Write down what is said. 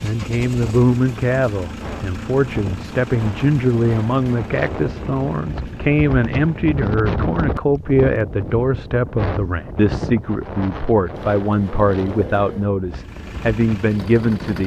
Then came the boom and cavil, and Fortune, stepping gingerly among the cactus thorns, came and emptied her cornucopia at the doorstep of the ranch. This secret report by one party without notice having been given to the